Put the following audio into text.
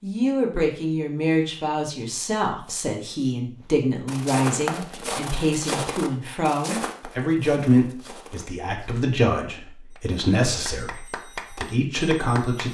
"You are breaking your marriage vows yourself," said he, indignantly rising and pacing to and fro. "Every judgment is the act of the judge. It is necessary that each should accomplish its